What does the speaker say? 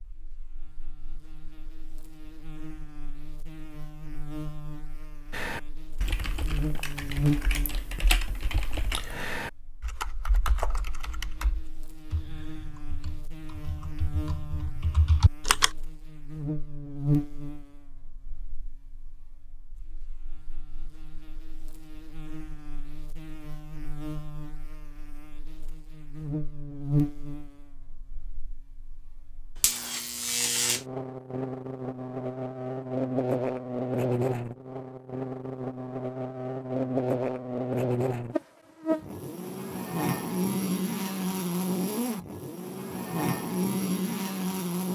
(no speech)